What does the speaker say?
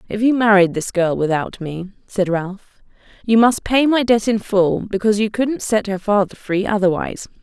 "If you married this girl without me," said Ralph, "you must pay my debt in full, because you couldn't set her father free otherwise.